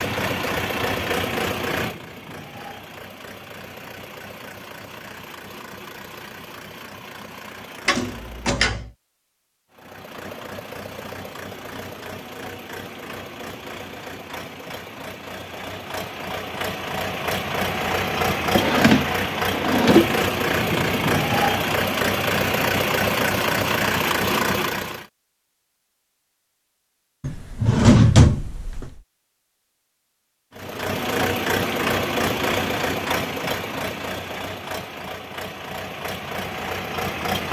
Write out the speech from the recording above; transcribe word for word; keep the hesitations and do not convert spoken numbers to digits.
(no speech)